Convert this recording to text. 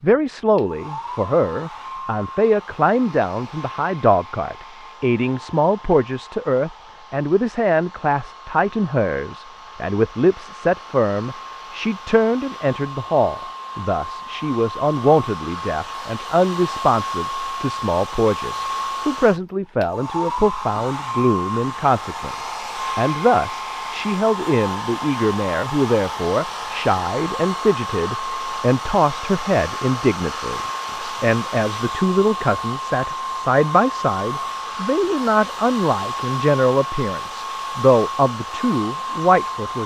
Very slowly, for her, Anthea climbed down from the high dog-cart, aiding small Porges to earth, and with his hand clasped tight in hers, and with lips set firm, she turned and entered the hall. Thus she was unwontedly deaf and unresponsive to small Porges, who presently fell into a profound gloom in consequence, and thus she held in the eager mare, who therefore shied and fidgeted, and tossed her head indignantly. And as the two little cousins sat side by side, they were not unlike in general appearance, though of the two, Whitefoot was